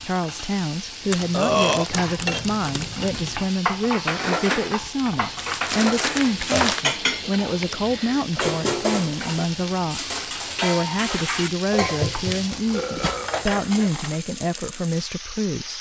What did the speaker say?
Charles Towns, who had not yet recovered his mind, went to swim in the river as if it was summer, and the stream placid, when it was a cold mountain torrent foaming among the rocks. They were happy to see Derosier appear in the evening, about noon, to make an effort for Mr. Preuss.